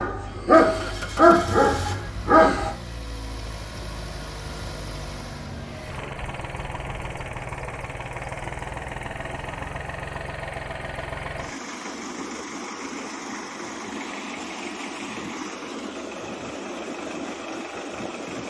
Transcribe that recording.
(no speech)